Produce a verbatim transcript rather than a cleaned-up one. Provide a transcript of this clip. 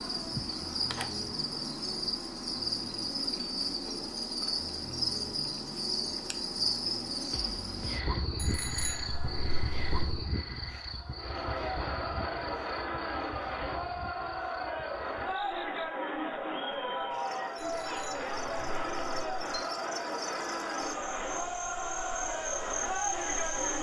(no speech)